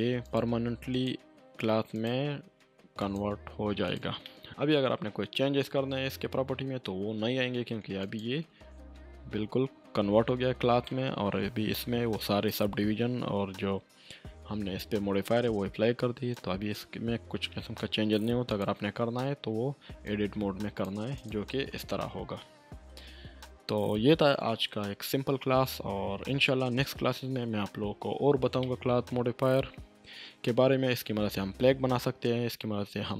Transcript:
ये permanently class में convert हो जाएगा। अभी अगर आपने कोई चेंजेस करना है इसके प्रॉपर्टी में तो वो नहीं आएंगे, क्योंकि अभी ये बिल्कुल कन्वर्ट हो गया क्लास में। और अभी इसमें वो सारे सब डिवीज़न और जो हमने इस पर मॉडिफायर है वो अप्लाई कर दी, तो अभी इसमें कुछ किस्म का चेंजेस नहीं होता। अगर आपने करना है तो वो एडिट मोड में करना है, जो कि इस तरह होगा। तो ये था आज का एक सिंपल क्लास, और इंशाल्लाह नेक्स्ट क्लासेस में मैं आप लोगों को और बताऊंगा क्लास मॉडिफायर के बारे में। इसकी मदद से हम प्लेग बना सकते हैं, इसकी मदद से हम